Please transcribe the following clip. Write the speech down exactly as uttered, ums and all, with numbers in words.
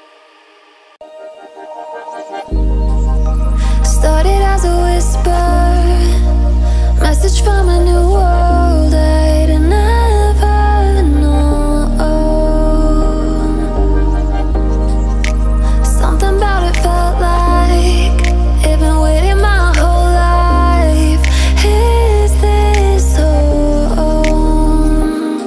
Started as a whisper, message from a new world I'd never known. Something about it felt like it'd been waiting my whole life. Is this home?